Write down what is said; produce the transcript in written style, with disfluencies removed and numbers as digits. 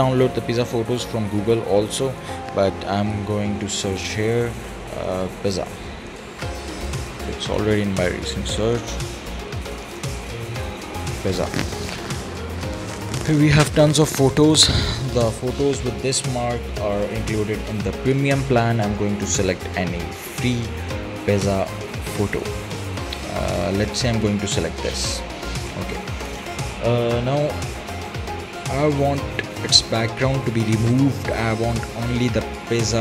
Download the pizza photos from Google also, but I'm going to search here pizza. It's already in my recent search. Pizza. Here we have tons of photos. The photos with this mark are included in the premium plan. I'm going to select any free pizza photo. Let's say I'm going to select this. Okay. Now I want its background to be removed. I want only the pizza